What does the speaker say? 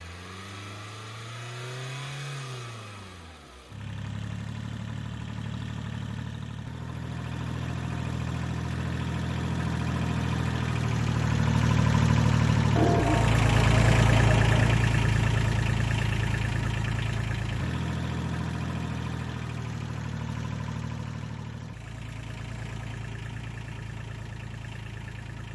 (no speech)